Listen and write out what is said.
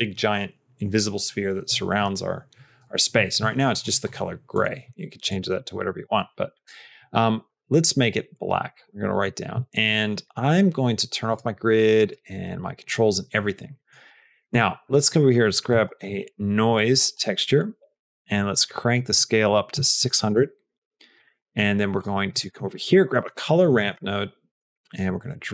big giant invisible sphere that surrounds our space. And right now it's just the color gray. You could change that to whatever you want, but let's make it black. We're going to write down, and I'm going to turn off my grid and my controls and everything. Now let's come over here. Let's grab a noise texture and let's crank the scale up to 600. And then we're going to come over here, grab a color ramp node, and we're going to